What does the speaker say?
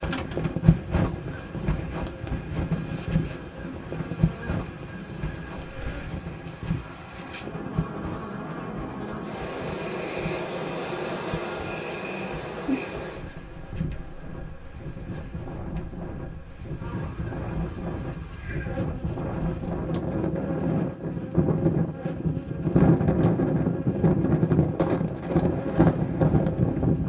(no speech)